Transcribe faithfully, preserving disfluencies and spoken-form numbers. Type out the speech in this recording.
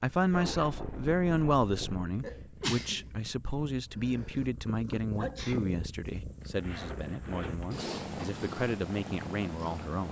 I find myself very unwell this morning, which I suppose is to be imputed to my getting wet through yesterday," said Missus Bennet more than once, as if the credit of making it rain were all her own.